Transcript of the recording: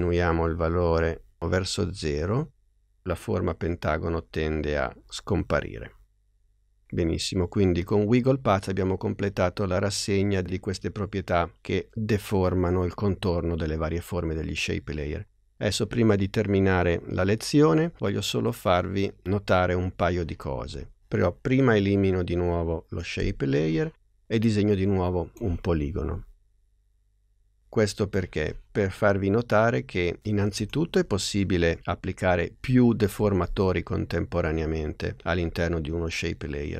Annuiamo il valore verso 0, la forma pentagono tende a scomparire. Benissimo, quindi con Wiggle Path abbiamo completato la rassegna di queste proprietà che deformano il contorno delle varie forme degli shape layer. Adesso, prima di terminare la lezione, voglio solo farvi notare un paio di cose. Però prima elimino di nuovo lo shape layer e disegno di nuovo un poligono. Questo perché? Per farvi notare che innanzitutto è possibile applicare più deformatori contemporaneamente all'interno di uno shape layer.